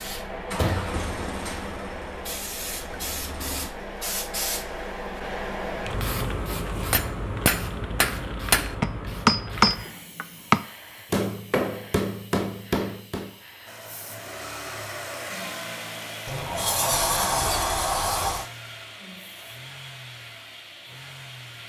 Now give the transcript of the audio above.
(no speech)